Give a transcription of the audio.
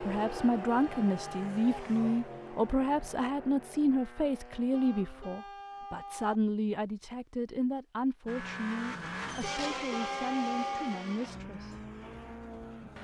Perhaps my drunkenness deceived me, or perhaps I had not seen her face clearly before, but suddenly I detected in that unfortunate a fatal resemblance to my mistress.